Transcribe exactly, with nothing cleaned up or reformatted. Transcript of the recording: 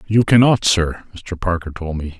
You cannot, sir, Mister Parker told me.